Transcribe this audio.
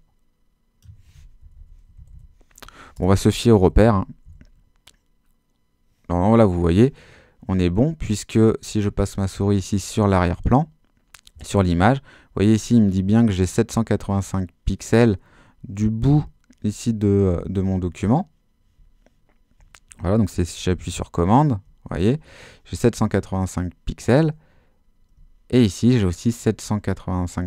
On va se fier au repère. Hein. Alors là, vous voyez, on est bon puisque si je passe ma souris ici sur l'arrière-plan, sur l'image, vous voyez ici, il me dit bien que j'ai 785 pixels du bout ici de mon document. Voilà, donc si j'appuie sur commande, vous voyez, j'ai 785 pixels. Et ici, j'ai aussi 785